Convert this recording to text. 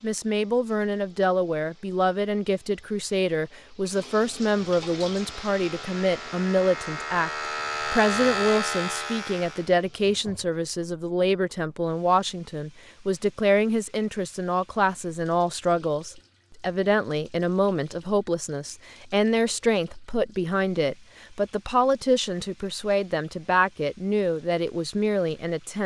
Miss Mabel Vernon of Delaware, beloved and gifted crusader, was the first member of the Woman's Party to commit a militant act. President Wilson, speaking at the dedication services of the Labor Temple in Washington, was declaring his interest in all classes and all struggles, evidently in a moment of hopelessness, and their strength put behind it. But the politicians who persuade them to back it knew that it was merely an attempt